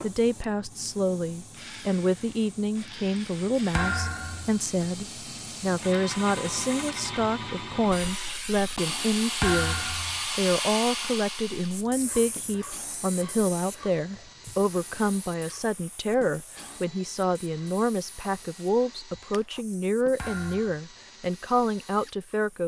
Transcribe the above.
The day passed slowly, and with the evening came the little mouse and said, "Now there is not a single stalk of corn left in any field. They are all collected in one big heap on the hill out there." Overcome by a sudden terror when he saw the enormous pack of wolves approaching nearer and nearer, and calling out to Ferko